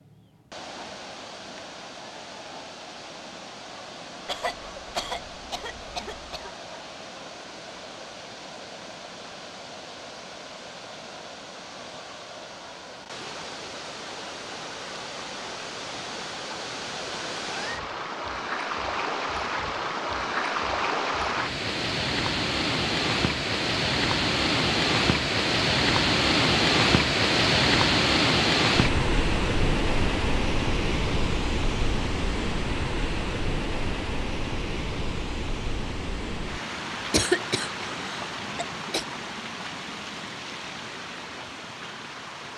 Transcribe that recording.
(no speech)